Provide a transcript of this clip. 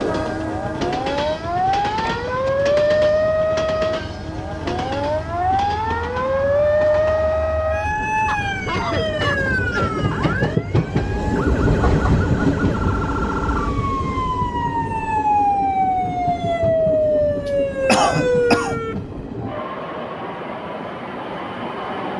(no speech)